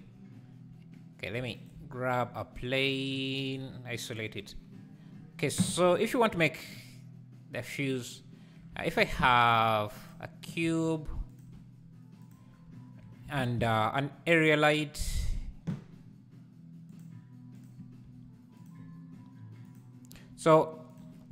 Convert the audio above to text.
Okay, let me grab a plane, isolate it. Okay, so if you want to make the fuse, if I have a cube and an area light, so